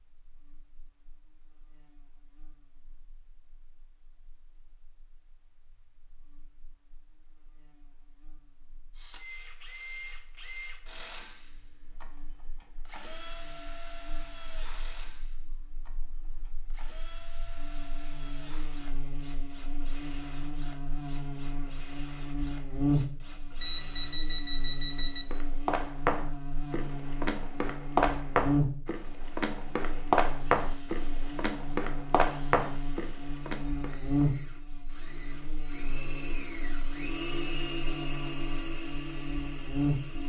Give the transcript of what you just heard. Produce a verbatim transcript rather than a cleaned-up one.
(no speech)